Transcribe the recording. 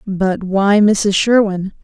But why Mrs. Sherwin?